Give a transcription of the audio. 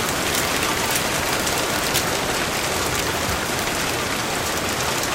(no speech)